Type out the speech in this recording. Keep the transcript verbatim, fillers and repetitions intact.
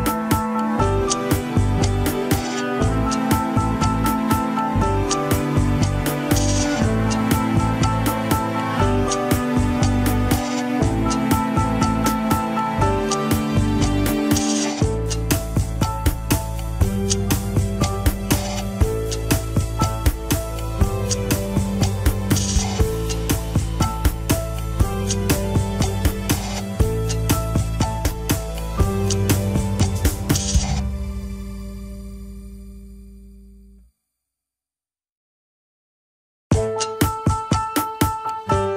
(no speech)